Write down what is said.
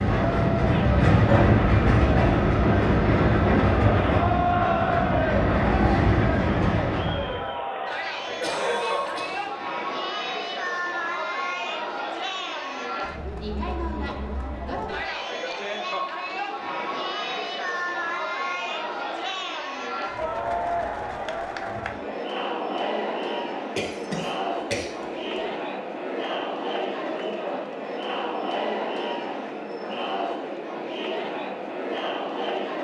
(no speech)